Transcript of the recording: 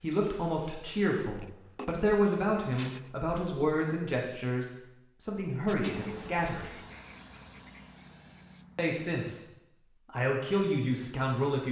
He looked almost cheerful, but there was about him, about his words and gestures, something hurried and scattered. "Hey, Sint, I'll kill you, you scoundrel, if you